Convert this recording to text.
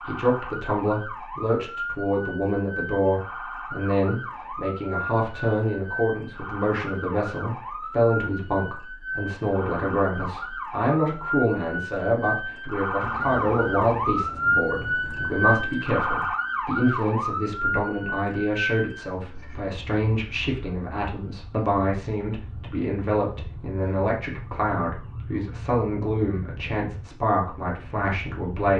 He dropped the tumbler, lurched toward the woman at the door, and then, making a half-turn in accordance with the motion of the vessel, fell into his bunk and snored like a grampus. "I am not a cruel man, sir, but we have got a cargo of wild beasts aboard. We must be careful." The influence of this predominant idea showed itself by a strange shifting of atoms. The by seemed to be enveloped in an electric cloud, whose sullen gloom a chance spark might flash into a blaze.